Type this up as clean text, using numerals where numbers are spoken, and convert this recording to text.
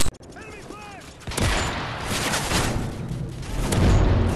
(no speech)